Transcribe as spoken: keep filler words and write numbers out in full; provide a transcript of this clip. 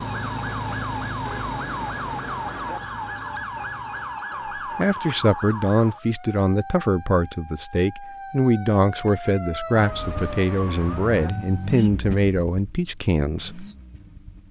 After supper, Don feasted on the tougher parts of the steak, and we donks were fed the scraps of potatoes and bread in tinned tomato and peach cans.